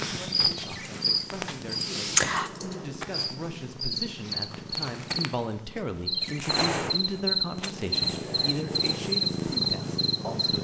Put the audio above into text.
expressing their feelings to discuss Russia's position at the time involuntarily introduced into their conversation either a shade of protest, also